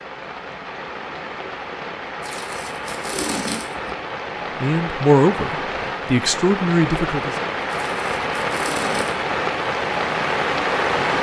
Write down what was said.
And, moreover, the extraordinary difficulties